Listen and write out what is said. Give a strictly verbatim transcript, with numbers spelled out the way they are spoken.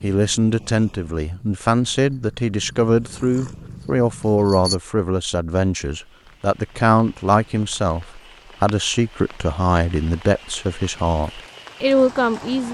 He listened attentively, and fancied that he discovered through three or four rather frivolous adventures that the Count, like himself, had a secret to hide in the depths of his heart. It will come easy.